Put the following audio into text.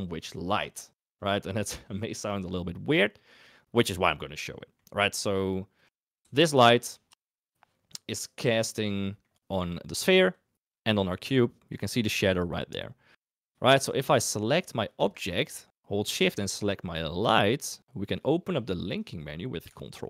which light, right? And it may sound a little bit weird, which is why I'm going to show it, right? So this light is casting on the sphere and on our cube. You can see the shadow right there, right? So if I select my object, hold shift and select my light, we can open up the linking menu with Ctrl